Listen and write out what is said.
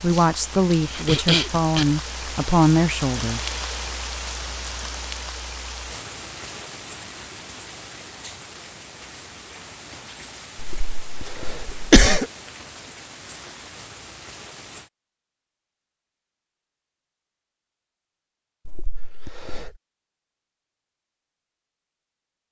We watched the leaf which had fallen upon their shoulder.